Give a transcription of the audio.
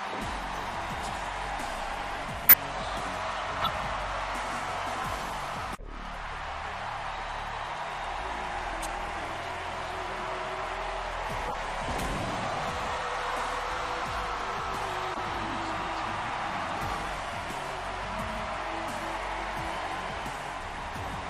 (no speech)